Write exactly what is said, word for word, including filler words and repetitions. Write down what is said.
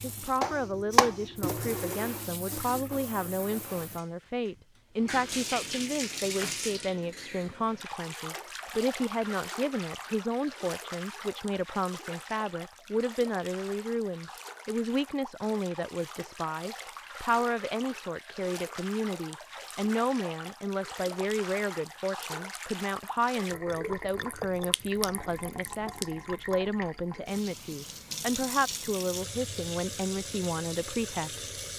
His proffer of a little additional proof against them would probably have no influence on their fate. In fact, he felt convinced they would escape any extreme consequences. But if he had not given it, his own fortunes, which made a promising fabric, would have been utterly ruined. It was weakness only that was despised. Power of any sort carried its immunity, and no man, unless by very rare good fortune, could mount high in the world without incurring a few unpleasant necessities which laid him open to enmity, and perhaps to a little hissing when enmity wanted a pretext.